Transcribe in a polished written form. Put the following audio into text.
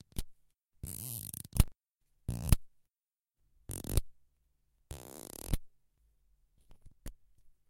(no speech)